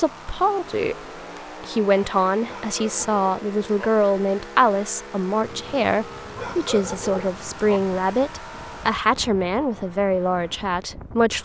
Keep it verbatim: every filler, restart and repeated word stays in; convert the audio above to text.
"It's a party," he went on as he saw the little girl named Alice, a March hare, which is a sort of spring rabbit, a Hatcher man with a very large hat, much